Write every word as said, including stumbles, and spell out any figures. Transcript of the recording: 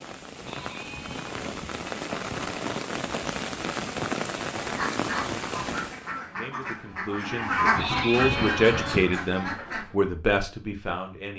Came to the conclusion that the schools which educated them were the best to be found anywhere.